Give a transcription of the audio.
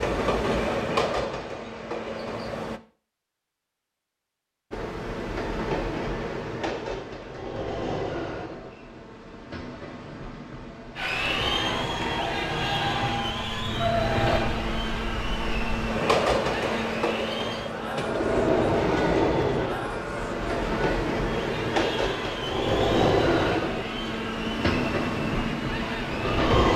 (no speech)